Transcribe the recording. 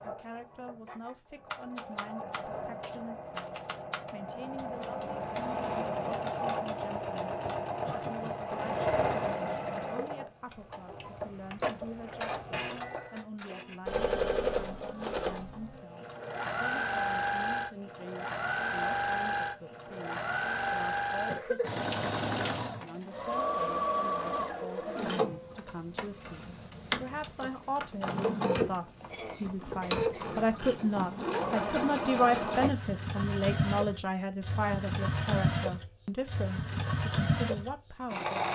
The character was now fixed on his mind as perfection itself, maintaining the lovely feminine and gentleness, but he was obliged to acknowledge that only at upper class had he learned to do her justice, and only at Lyme did he find her understand himself. Then he would eat and drink, do all kinds of good things, laugh all Christmas together, and on the third day he invited all his friends to come to a feast. "Perhaps I ought to have written it thus," he replied, "but I could not derive benefit from the late knowledge I had acquired of your character. Indifferent to consider what powerful